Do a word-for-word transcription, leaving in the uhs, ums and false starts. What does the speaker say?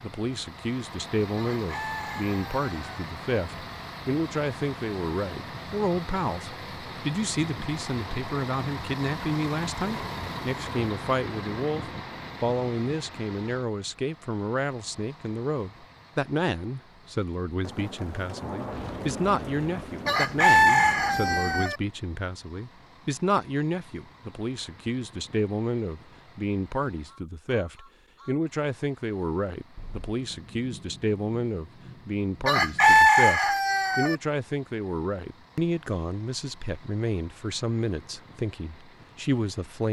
The police accused the stablemen of being parties to the theft, in which I think they were right. We're old pals. Did you see the piece in the paper about him kidnapping me last time? Next came a fight with a wolf. Following this came a narrow escape from a rattlesnake in the road. That man, said Lord Wisbeach impassively, is not your nephew. That man, said Lord Wisbeach impassively, is not your nephew. The police accused the stablemen of being parties to the theft, in which I think they were right. The police accused the stablemen of being parties to the theft, in which I think they were right. When he had gone, Missus Pett remained for some minutes, thinking. She was aflame.